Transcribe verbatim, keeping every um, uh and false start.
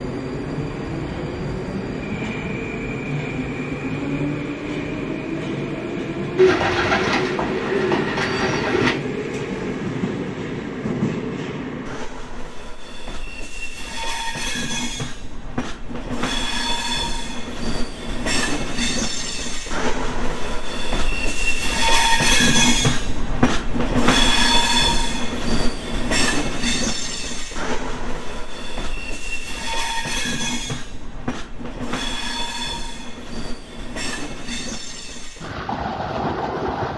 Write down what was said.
(no speech)